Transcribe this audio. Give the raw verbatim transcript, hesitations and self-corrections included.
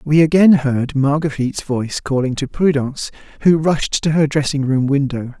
We again heard Marguerite's voice calling to Prudence, who rushed to her dressing-room window.